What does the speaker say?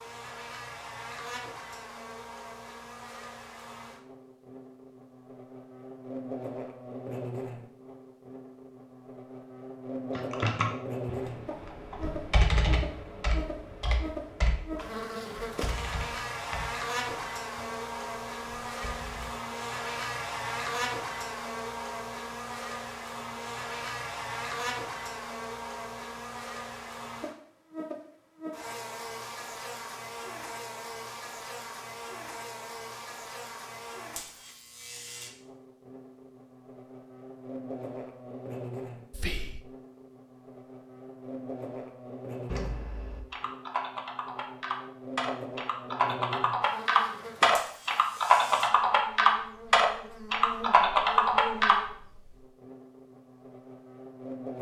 (no speech)